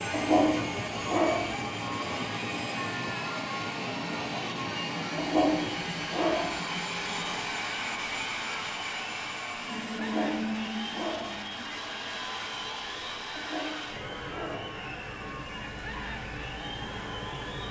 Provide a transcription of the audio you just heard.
(no speech)